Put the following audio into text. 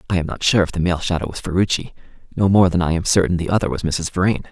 I am not sure if the male shadow was Ferrucci, no more than I am certain the other was Mrs. Vrain.